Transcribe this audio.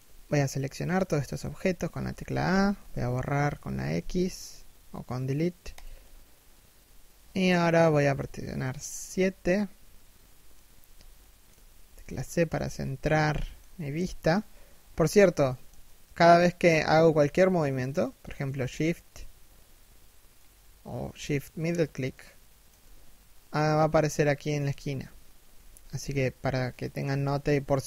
Voy a seleccionar todos estos objetos con la tecla A, voy a borrar con la X o con Delete. Y ahora voy a presionar 7, tecla C para centrar mi vista. Por cierto, cada vez que hago cualquier movimiento, por ejemplo Shift o Shift Middle Click, va a aparecer aquí en la esquina. Así que para que tengan nota y por